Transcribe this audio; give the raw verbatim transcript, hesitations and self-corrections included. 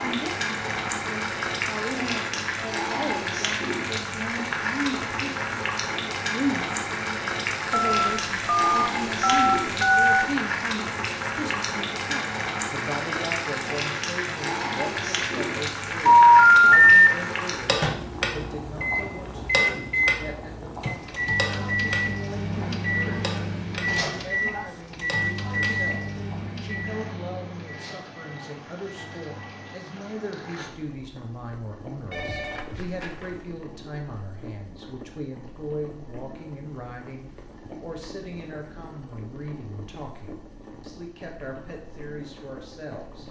Duties nor mine were onerous. We had a great deal of time on our hands, which we employed walking and riding, or sitting in our common room reading and talking. We kept our pet theories to ourselves.